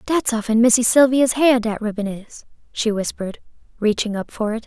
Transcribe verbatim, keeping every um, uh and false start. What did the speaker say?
That's often Missy Sylvia's hair, that ribbon is, she whispered, reaching up for it.